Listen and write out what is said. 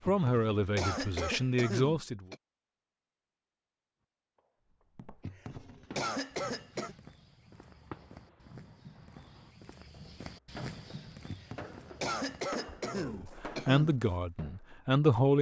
From her elevated position, the exhausted woman... and the garden, and the holy